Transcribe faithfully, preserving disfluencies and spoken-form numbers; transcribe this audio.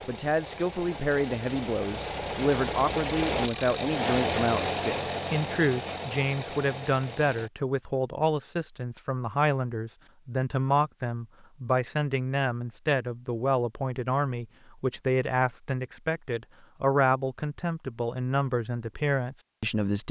but Tad skillfully parried the heavy blows, delivered awkwardly and without any great amount of skill. In truth, James would have done better to withhold all assistance from the Highlanders than to mock them by sending them, instead of the well-appointed army which they had asked and expected, a rabble contemptible in numbers and appearance. Of this